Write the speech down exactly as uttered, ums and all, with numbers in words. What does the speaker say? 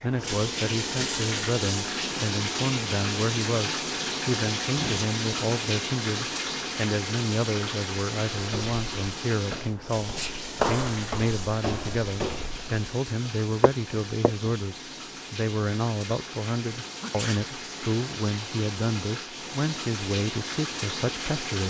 Then it was that he sent to his brethren, and informed them where he was, who then came to him with all their kindred, and as many others as were either in want and fear of king Saul, came and made a body together, and told him they were ready to obey his orders. They were in all about four hundred, all in it, who, when he had done this, went his way to seek for such pasturage.